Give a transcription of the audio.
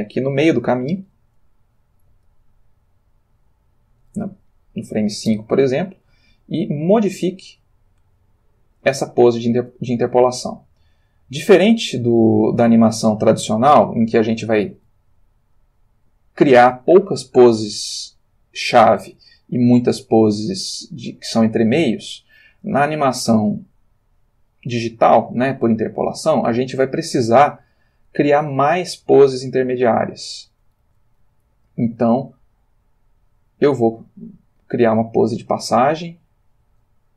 aqui no meio do caminho, no frame 5, por exemplo, e modifique essa pose de interpolação. Diferente da animação tradicional, em que a gente vai criar poucas poses-chave e muitas poses que são entremeios, na animação digital, né, por interpolação, a gente vai precisar criar mais poses intermediárias. Então, eu vou criar uma pose de passagem,